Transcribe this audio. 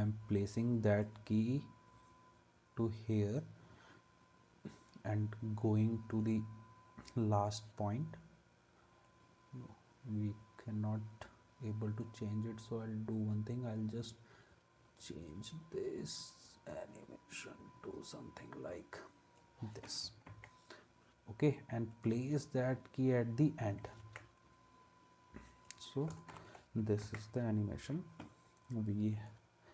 I'm placing that key to here and going to the last point. We cannot able to change it, so I'll do one thing. I'll just change this animation to something like this. Okay, and place that key at the end. So this is the animation. We